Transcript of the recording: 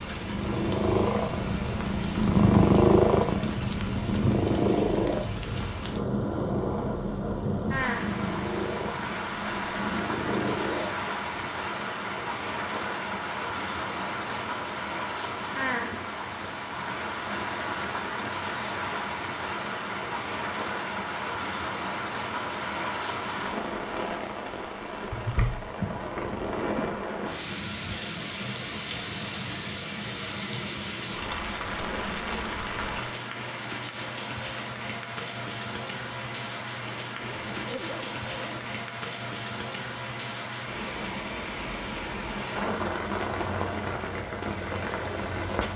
(no speech)